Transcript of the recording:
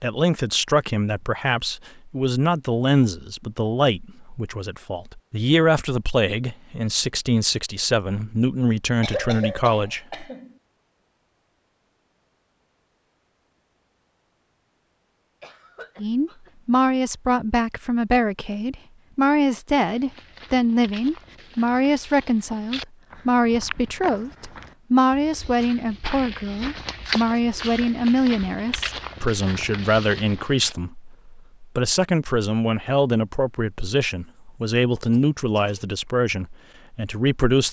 At length it struck him that perhaps it was not the lenses, but the light, which was at fault. The year after the plague, in 1667, Newton returned to Trinity College. Marius brought back from a barricade. Marius dead, then living. Marius reconciled. Marius betrothed. Marius wedding a poor girl. Marius wedding a millionairess. Prism should rather increase them. But a second prism, when held in appropriate position, was able to neutralize the dispersion and to reproduce